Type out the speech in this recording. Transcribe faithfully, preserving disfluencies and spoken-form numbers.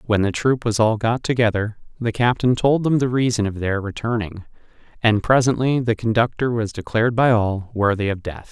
When the troop was all got together, the captain told them the reason of their returning, and presently the conductor was declared by all worthy of death.